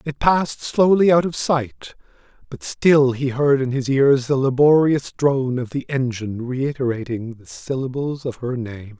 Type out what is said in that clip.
It passed slowly out of sight, but still he heard in his ears the laborious drone of the engine reiterating the syllables of her name.